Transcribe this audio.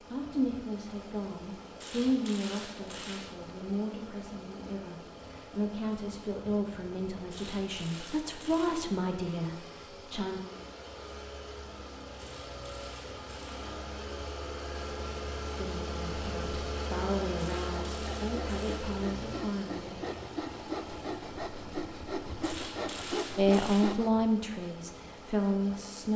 After Nicholas had gone, things in the Rostóv household were more depressing than ever, and the Countess fell ill from mental agitation. "That's right, my dear," chimed the Count, thoroughly aroused. All other parlours were quiet. Bare old lime trees fell snow